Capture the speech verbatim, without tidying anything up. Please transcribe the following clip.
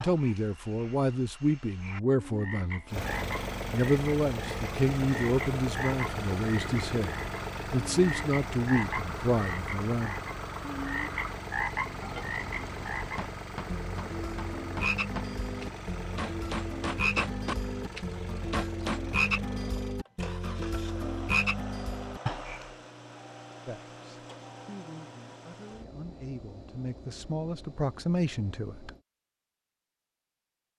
Tell me, therefore, why this weeping, and wherefore my lifting? Nevertheless, the king neither opened his mouth nor raised his head, but ceased not to weep and cry with Miranda. He will be utterly unable to make the smallest approximation to it.